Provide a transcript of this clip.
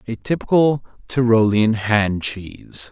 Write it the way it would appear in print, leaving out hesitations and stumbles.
A typical Tyrolean hand cheese.